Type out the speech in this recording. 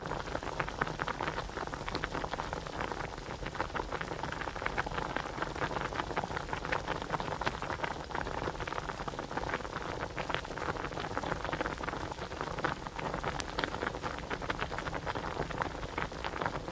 (no speech)